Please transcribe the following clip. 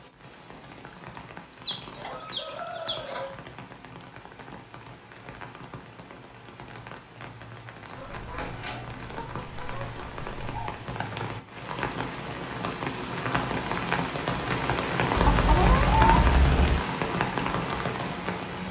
(no speech)